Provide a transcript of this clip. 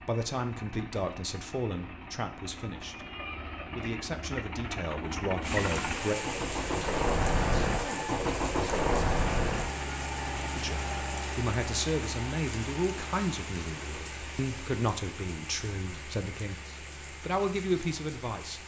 By the time complete darkness had fallen, Trap was finished, with the exception of a detail which Rod followed with great whom I had to serve as a maid and do all kinds of needlework. Could not have been true, said the king, but I will give you a piece of advice.